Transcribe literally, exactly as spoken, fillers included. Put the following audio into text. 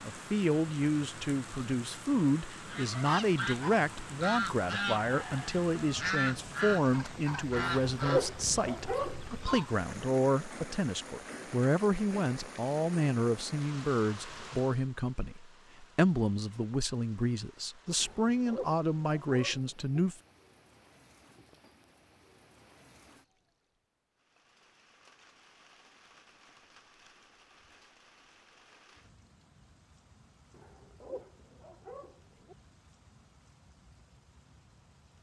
A field used to produce food is not a direct want gratifier until it is transformed into a residence site, a playground, or a tennis court. Wherever he went, all manner of singing birds bore him company, emblems of the whistling breezes. The spring and autumn migrations to New